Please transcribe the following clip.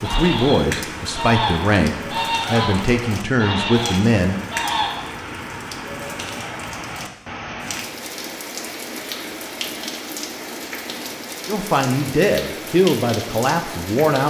The three boys, despite their rank, had been taking turns with the men you'll find me dead, killed by the collapse of worn-out